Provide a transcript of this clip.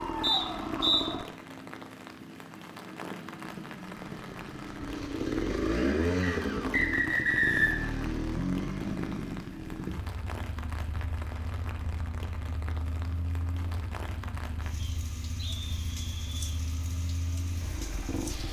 (no speech)